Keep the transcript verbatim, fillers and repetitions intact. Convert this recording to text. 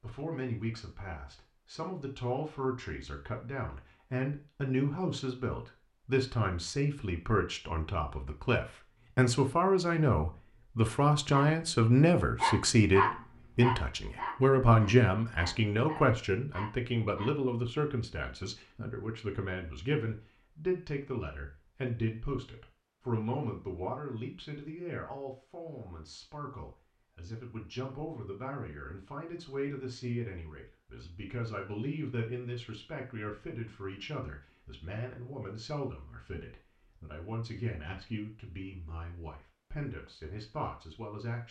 Before many weeks have passed, some of the tall fir trees are cut down and a new house is built, this time safely perched on top of the cliff. And so far as I know, the frost giants have never succeeded in touching it. Whereupon Jem, asking no question and thinking but little of the circumstances under which the command was given, did take the letter and did post it. For a moment the water leaps into the air, all foam and sparkle, as if it would jump over the barrier and find its way to the sea at any rate. This is because I believe that in this respect we are fitted for each other, as man and woman seldom are fitted, that I once again ask you to be my wife. Pendants in his thoughts as well as actions.